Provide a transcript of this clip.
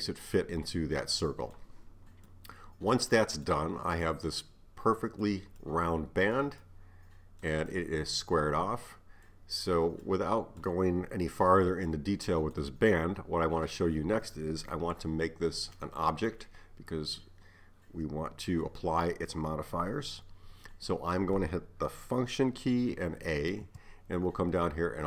it fit into that circle. Once that's done, I have this perfectly round band and it is squared off. So without going any farther into detail with this band, what I want to show you next is I want to make this an object because we want to apply its modifiers. So I'm going to hit the function key and A, and we'll come down here and